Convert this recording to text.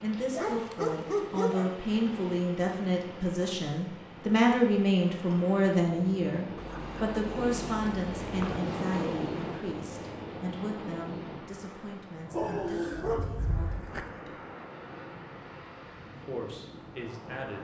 In this difficult, although painfully indefinite position, the matter remained for more than a year, but the correspondence and anxiety increased, and with them disappointments and difficulties multiplied. Force is added